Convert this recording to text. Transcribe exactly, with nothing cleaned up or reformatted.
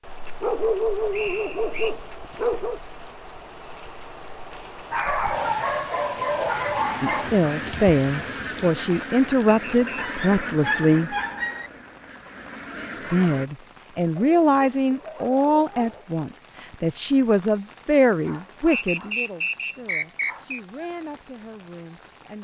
Else failed, for she interrupted breathlessly. Dead, and realizing all at once that she was a very wicked little girl, she ran up to her room and